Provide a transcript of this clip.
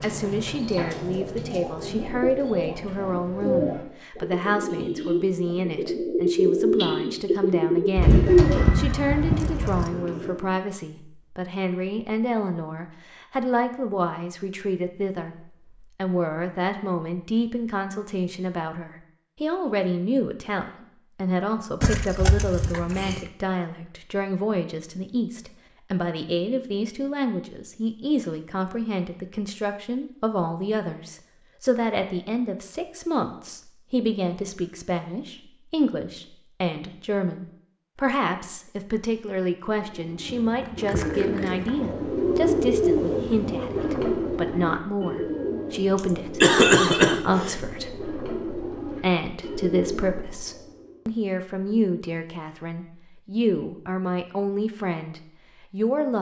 As soon as she dared leave the table she hurried away to her own room, but the housemaids were busy in it, and she was obliged to come down again. She turned into the drawing room for privacy, but Henry and Elinor had likewise retreated thither, and were at that moment deep in consultation about her. He already knew Italian, and had also picked up a little of the romantic dialect during voyages to the East, and by the aid of these two languages he easily comprehended the construction of all the others, so that at the end of 6 months he began to speak Spanish, English, and German. Perhaps, if particularly questioned, she might just give an idea, just distantly hint at it, but not more. She opened it, Oxford, and to this purpose. Hear from you, dear Catherine. You are my only friend. Your love